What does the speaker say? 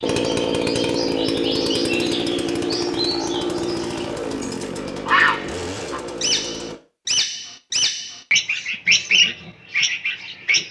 (no speech)